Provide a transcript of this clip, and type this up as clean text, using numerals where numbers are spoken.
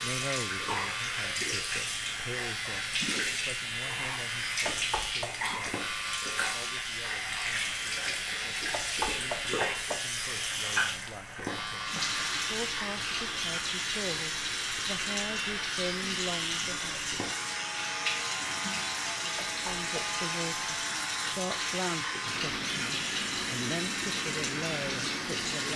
No, because sometimes you get the hairs that pressing one hand on his chest, all with the other, all past his head he crawled, the hair grew thin and long behind him. Hands up the water, sharp glances across him, and then twisted it low and picked